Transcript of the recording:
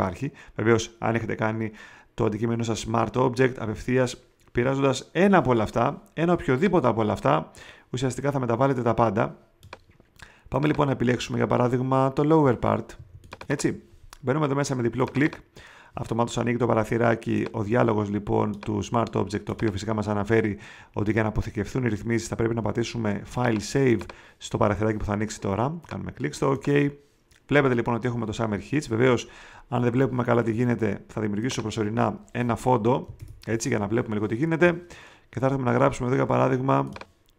υπάρχει. Βεβαίως, αν έχετε κάνει το αντικείμενο σας Smart Object, απευθείας πειράζοντας ένα από όλα αυτά, ένα οποιοδήποτε από όλα αυτά, ουσιαστικά θα μεταβάλλετε τα πάντα. Πάμε λοιπόν να επιλέξουμε για παράδειγμα το lower part. Έτσι, μπαίνουμε εδώ μέσα με διπλό κλικ. Αυτομάτως ανοίγει το παραθυράκι, ο διάλογος λοιπόν του Smart Object, το οποίο φυσικά μας αναφέρει ότι για να αποθηκευθούν οι ρυθμίσεις θα πρέπει να πατήσουμε File Save στο παραθυράκι που θα ανοίξει τώρα. Κάνουμε κλικ στο OK. Βλέπετε λοιπόν ότι έχουμε το Summer Hits. Βεβαίως, αν δεν βλέπουμε καλά τι γίνεται, θα δημιουργήσω προσωρινά ένα φόντο, έτσι, για να βλέπουμε λίγο τι γίνεται. Και θα έρθουμε να γράψουμε εδώ για παράδειγμα